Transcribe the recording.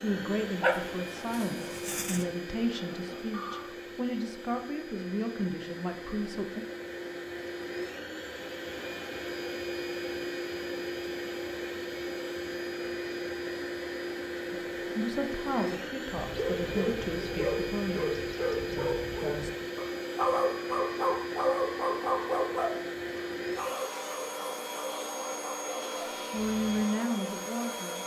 He greatly prefers silence and meditation to speech, when a discovery of his real condition might prove so use of power of treetops that have hitherto escaped the birds. Or in the renown of the water.